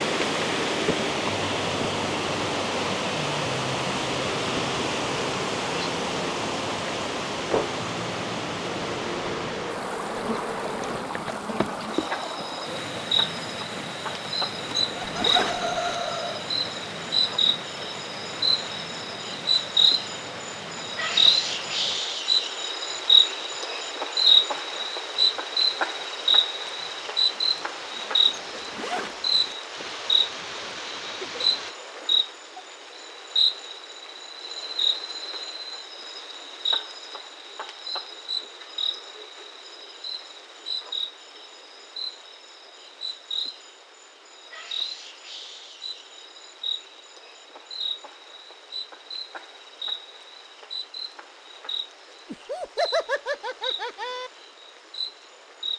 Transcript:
(no speech)